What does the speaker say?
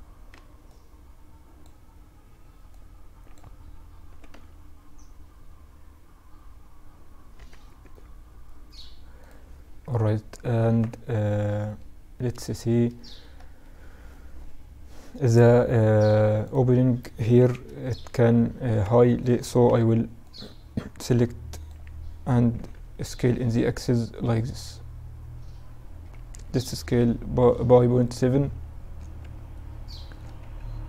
Alright, and let's see the opening here. It can hide, so I will select and scale in the axis like this. This scale by 0.7,